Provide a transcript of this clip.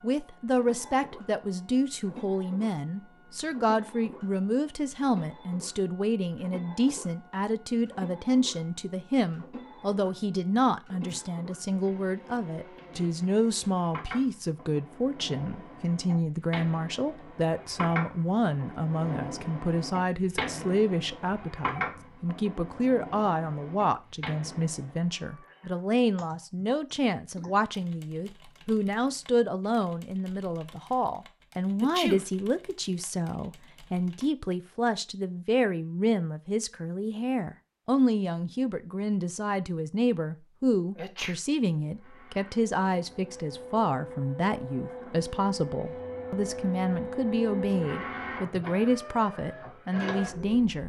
With the respect that was due to holy men, Sir Godfrey removed his helmet and stood waiting in a decent attitude of attention to the hymn, although he did not understand a single word of it. "'Tis no small piece of good fortune," continued the Grand Marshal, "that some one among us can put aside his slavish appetite and keep a clear eye on the watch against misadventure." But Elaine lost no chance of watching the youth, who now stood alone in the middle of the hall. "And why does he look at you so?" and deeply flushed to the very rim of his curly hair. Only young Hubert grinned aside to his neighbor, who, perceiving it, kept his eyes fixed as far from that youth as possible. This commandment could be obeyed with the greatest profit and the least danger.